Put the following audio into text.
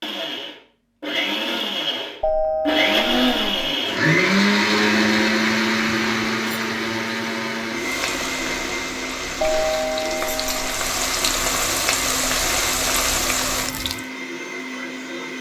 (no speech)